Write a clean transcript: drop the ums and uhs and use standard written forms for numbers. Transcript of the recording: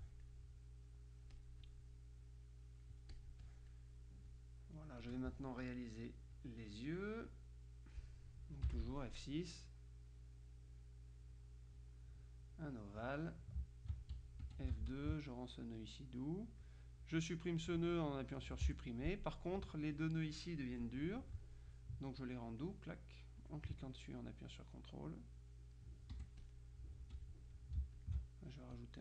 Voilà, je vais maintenant réaliser les yeux. Donc toujours F6. Un ovale. F2, je rends ce nœud ici doux. Je supprime ce nœud en appuyant sur supprimer. Par contre, les deux nœuds ici deviennent durs. Donc je les rends doux, clac, en cliquant dessus, en appuyant sur CTRL. Je vais rajouter